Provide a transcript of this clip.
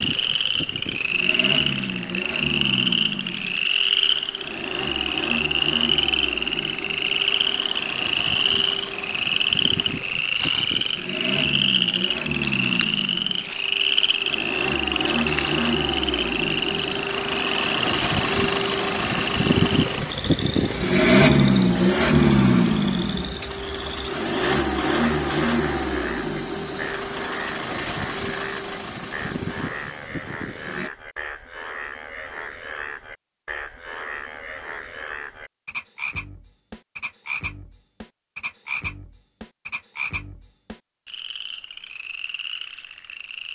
(no speech)